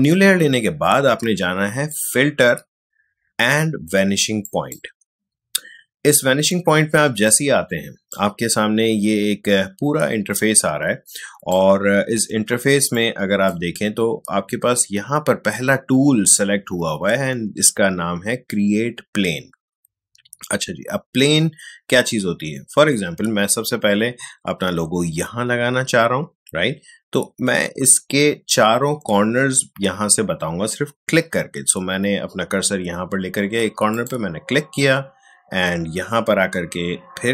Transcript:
New layer लेने के बाद आपने जाना है फिल्टर एंड वैनिशिंग पॉइंट। इस वैनिशिंग पॉइंट पे आप जैसे ही आते हैं आपके सामने ये एक पूरा इंटरफेस आ रहा है और इस इंटरफेस में अगर आप देखें तो आपके पास यहाँ पर पहला टूल सेलेक्ट हुआ है एंड इसका नाम है क्रिएट प्लेन। अच्छा जी, अब प्लेन क्या चीज होती है? फॉर एग्जांपल मैं सबसे पहले अपना लोगो यहाँ लगाना चाह रहा हूँ, राइट? तो मैं इसके चारों कॉर्नर्स यहाँ से बताऊंगा सिर्फ क्लिक करके। सो मैंने अपना कर्सर यहाँ पर लेकर के एक कॉर्नर पे मैंने क्लिक किया एंड यहाँ पर आकर के फिर